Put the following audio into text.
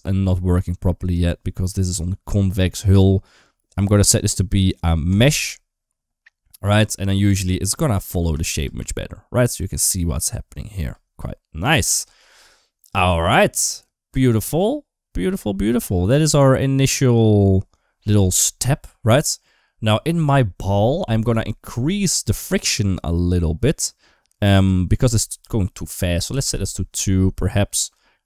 and not working properly yet because this is on the convex hull. I'm going to set this to be a mesh, right? And then usually it's going to follow the shape much better, right? So you can see what's happening here. Quite nice. All right. Beautiful, beautiful, beautiful. That is our initial little step, right? Now in my ball, I'm going to increase the friction a little bit because it's going too fast. So let's set this to 2 perhaps.